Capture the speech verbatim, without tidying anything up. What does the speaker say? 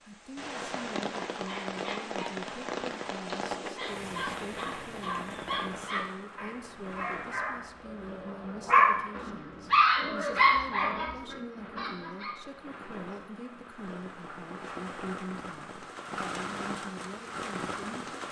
Atenda a chamada from the detected voice stating station phone and saying, "I swear that this must be one of my mystifications." Missus Playlight, blushing like a girl, shook her curl and gave the Colonel an arch and freezing towel. But when she was let it come, didn't touch